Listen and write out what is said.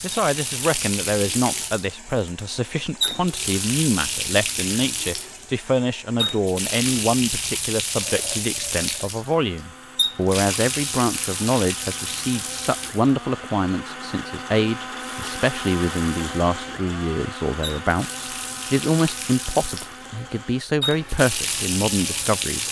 Besides, it is reckoned that there is not at this present a sufficient quantity of new matter left in nature to furnish and adorn any one particular subject to the extent of a volume. Whereas every branch of knowledge has received such wonderful acquirements since its age, especially within these last 3 years or thereabouts, it is almost impossible it could be so very perfect in modern discoveries